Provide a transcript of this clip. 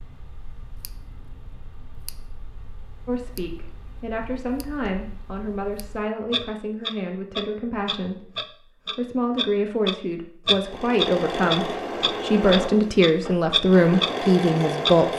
or speak, and after some time, on her mother silently pressing her hand with tender compassion, her small degree of fortitude was quite overcome. She burst into tears and left the room, heaving his bulk